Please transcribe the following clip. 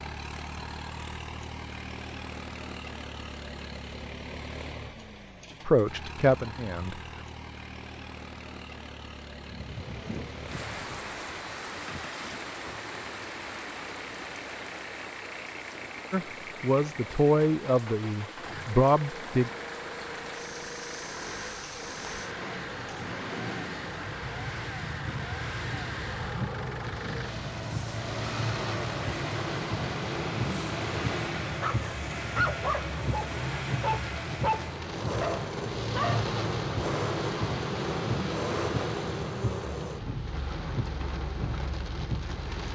Approached, cap in hand. Was the toy of the Bob Big.